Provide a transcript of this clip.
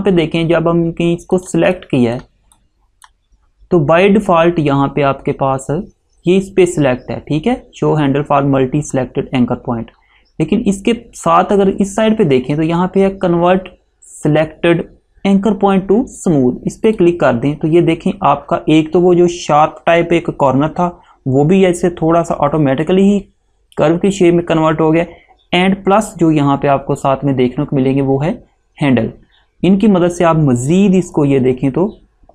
पे देखें जब हमने इसको सिलेक्ट किया है तो बाय डिफ़ॉल्ट यहाँ पे आपके पास ये इस पे सिलेक्ट है, ठीक है, show handle for multi selected anchor point. लेकिन इसके साथ अगर इस साइड पे देखें तो यहाँ पे है convert selected anchor point two smooth, इस पर क्लिक कर दें तो ये देखें आपका एक तो वो जो शार्प टाइप एक कॉर्नर था वो भी ऐसे थोड़ा सा ऑटोमेटिकली ही कर्व की शेप में कन्वर्ट हो गया, एंड प्लस जो यहाँ पे आपको साथ में देखने को मिलेंगे वो है हैंडल। इनकी मदद से आप मज़ीद इसको ये देखें तो